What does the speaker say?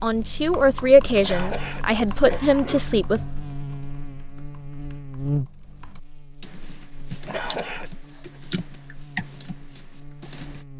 On 2 or 3 occasions, I had put him to sleep with